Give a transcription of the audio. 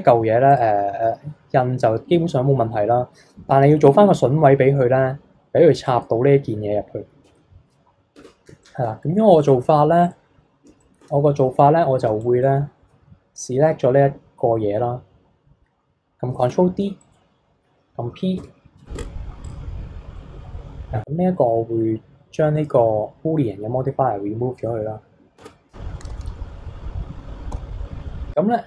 嚿嘢咧印就基本上冇問題啦，但係要做翻個筍位俾佢咧，俾佢插到呢一件嘢入去。係啦，咁樣我個做法咧，我就會咧 select 咗呢一個嘢啦，撳 Ctrl D， 撳 P。咁呢一個我會將呢個 Boolean 嘅 modifier remove 咗佢啦。咁咧